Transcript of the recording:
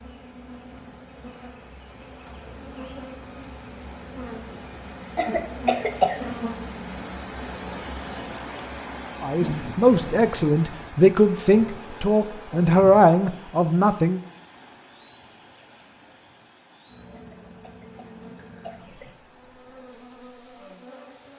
Most excellent. They could think, talk, and harangue of nothing.